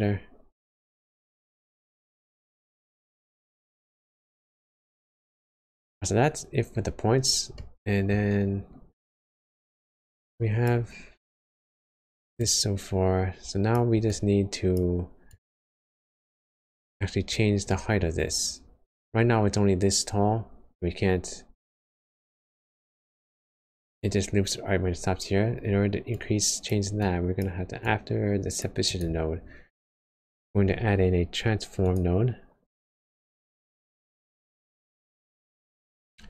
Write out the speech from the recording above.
there. So that's it for the points, and then we have this so far. So now we just need to actually change the height of this. Right now it's only this tall. We can't. It just loops right when it stops here. In order to change that, we're gonna have to, after the set position node, we're going to add in a transform node.